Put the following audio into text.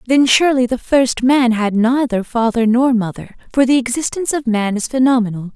then surely the first man had neither father nor mother, for the existence of man is phenomenal.